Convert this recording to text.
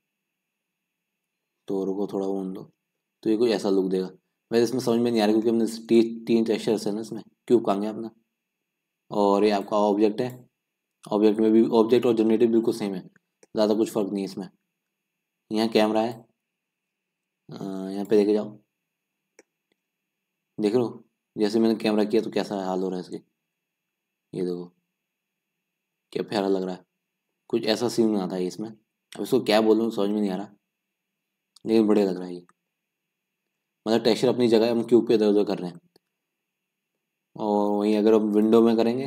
तो रुको थोड़ा होने दो, तो ये कुछ ऐसा लुक देगा। वैसे इसमें समझ में नहीं आ रहा क्योंकि हमने 3 टेक्सचर्स है ना इसमें। क्यूब कहाँ गया अपना, और ये आपका ऑब्जेक्ट है। ऑब्जेक्ट में भी ऑब्जेक्ट और जनरेटिव बिल्कुल सेम है, ज़्यादा कुछ फ़र्क नहीं है इसमें। यहाँ कैमरा है, यहाँ पे देखे जाओ, देख लो जैसे मैंने कैमरा किया तो कैसा हाल हो रहा है इसके। ये देखो क्या प्यारा लग रहा है, कुछ ऐसा सीन आता है इसमें। अब इसको क्या बोलूँ समझ में नहीं आ रहा, लेकिन बढ़िया लग रहा है ये। मतलब टेक्सचर अपनी जगह हम क्यूब पे इधर उधर कर रहे हैं। और वहीं अगर हम विंडो में करेंगे